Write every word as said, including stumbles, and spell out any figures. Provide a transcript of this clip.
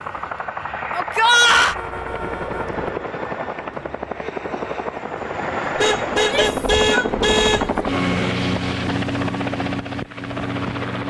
Oh God!